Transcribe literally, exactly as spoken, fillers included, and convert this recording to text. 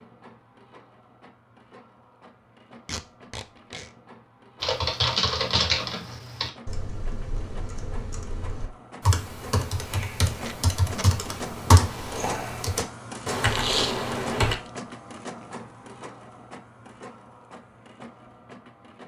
(no speech)